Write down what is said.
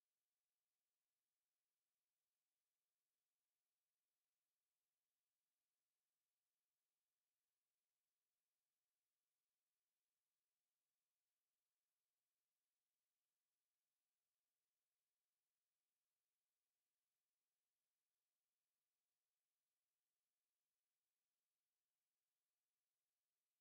(no speech)